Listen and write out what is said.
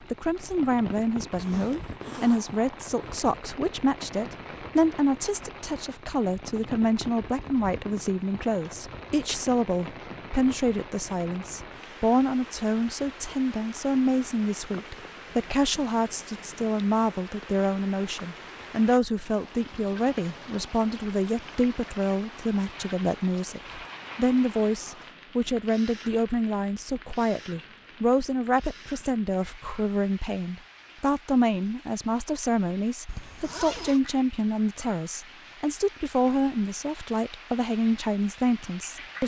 The crimson rambler in his buttonhole, and his red silk socks, which matched it, lent an artistic touch of colour to the conventional black and white of his evening clothes. Each syllable penetrated the silence, borne on a tone so tender, so amazingly sweet, that casual hearts stood still and marvelled at their own emotion, and those who felt deeply already responded with a yet deeper thrill to the magic of that music. Then the voice, which had rendered the opening lines so quietly, rose in a rapid crescendo of quivering pain. Garth Dalmain, as master of ceremonies, had stalked Jane Champion on the terrace, and stood before her in the soft light of the hanging Chinese lanterns.